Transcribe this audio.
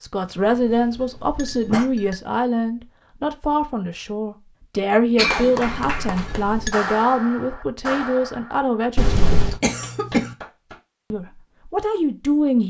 Scott's residence was opposite New Year's Island, not far from the shore. There he had built a hut and planted a garden with potatoes and other vegetables. "What are you doing